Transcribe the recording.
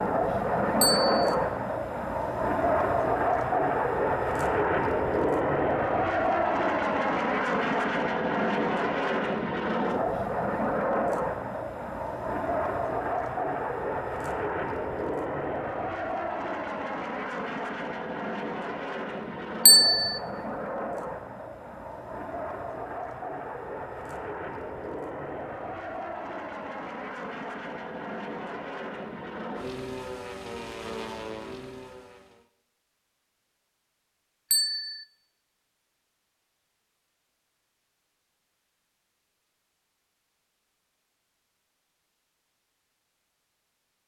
(no speech)